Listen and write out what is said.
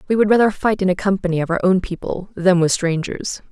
We would rather fight in a company of our own people than with strangers.